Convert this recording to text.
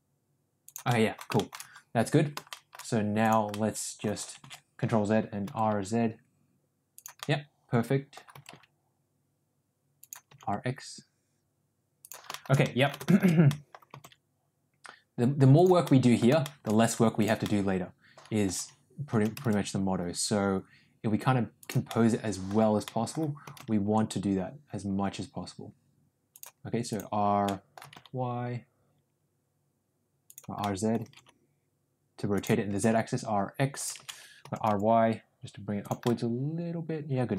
Okay, yeah, cool. That's good. So now let's just Control Z and RZ. Yep, perfect. RX. Okay, yep. The more work we do here, the less work we have to do later, is pretty much the motto. So if we kind of compose it as well as possible, we want to do that as much as possible. Okay, so RY, RZ, to rotate it in the Z axis, RX, RY, just to bring it upwards a little bit. Yeah, good.